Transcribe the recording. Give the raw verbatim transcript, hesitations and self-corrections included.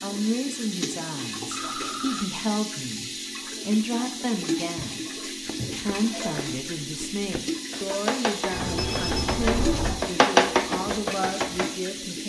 Amazing his eyes, he beheld me, and dropped them again, confounded and dismayed. Glory is on the all the love we give to him.